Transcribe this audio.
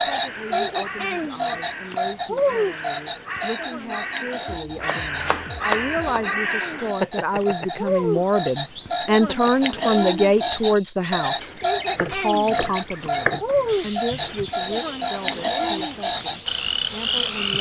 Presently, he opened his eyes, amazed entirely, looking fearfully around. I realized with a start that I was becoming morbid, and turned from the gate towards the house, the tall pompadour, and this with rich velvets to effect it, ample and